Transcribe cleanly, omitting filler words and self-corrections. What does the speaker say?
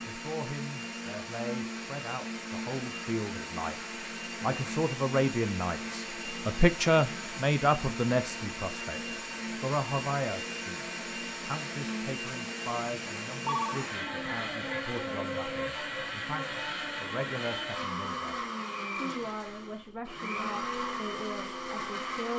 Before him there lay spread out the whole field of life, like a sort of Arabian Nights, a picture made up of the Nevsky Prospect, Gorohovaya Street, countless tapering spires and a number of bridges apparently supported on nothing. In fact, a regular fucking universe. Usually was Russian art they were as they still